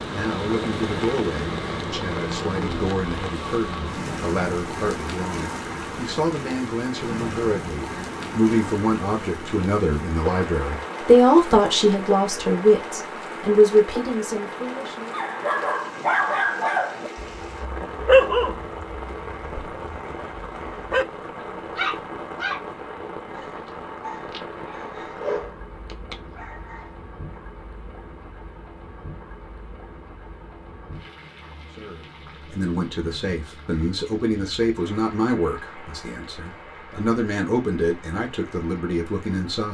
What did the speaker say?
Now, looking through the doorway, which had a sliding door and a heavy curtain, a ladder partly drawn, he saw the man glance around hurriedly, moving from one object to another in the library. They all thought she had lost her wits, and was repeating some foolish... and then went to the safe. Opening the safe was not my work, was the answer. Another man opened it, and I took the liberty of looking inside.